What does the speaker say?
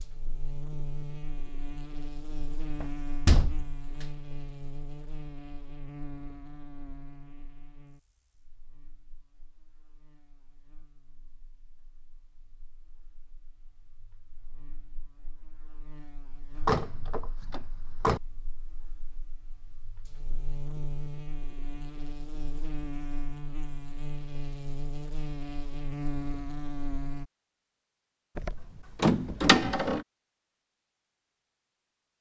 (no speech)